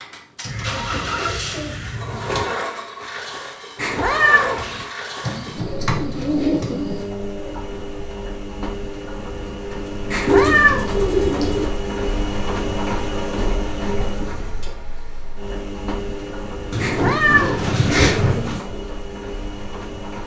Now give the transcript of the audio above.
(no speech)